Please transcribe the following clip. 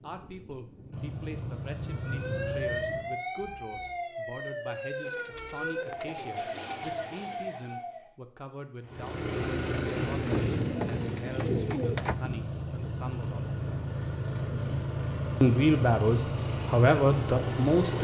Our people replaced the wretched native trails with good roads bordered by hedges of thorny acacia, which in season were covered with down coated polish and smelled sweeter than honey when the sun was out. Wheelbarrows, however, the most